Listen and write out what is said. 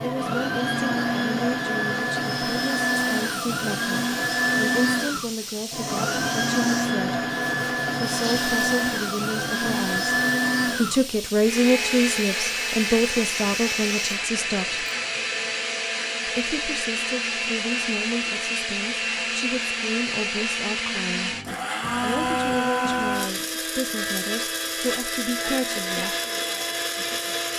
There was one instant of memory during which the previous suspense seemed nothing, an instant when the girl forgot what she had fled, her soul pressing to the windows of her eyes. He took it, raising it to his lips, and both were startled when the taxi stopped. If he persisted through these moments of suspense, she would scream or burst out crying. I wanted to arrange my business matters so as to be fair to her.